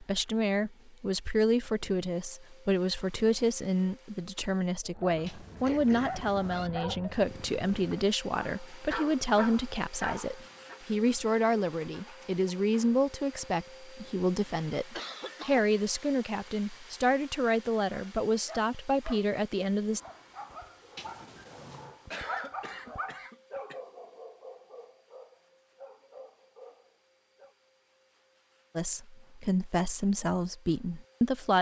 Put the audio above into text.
Bestemmer was purely fortuitous, but it was fortuitous in the deterministic way. One would not tell a Melanesian cook to empty the dishwater, but he would tell him to capsize it. He restored our liberty. It is reasonable to expect he will defend it. Harry, the schooner captain, started to write the letter, but was stopped by Peter at the end of the confess themselves beaten. The flood